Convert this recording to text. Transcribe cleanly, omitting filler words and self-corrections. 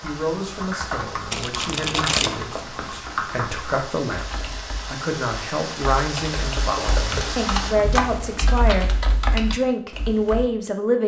He rose from a stone on which he had been seated, and took up the lamp. I could not help rising and following. Where doubts expire, and drink in waves of living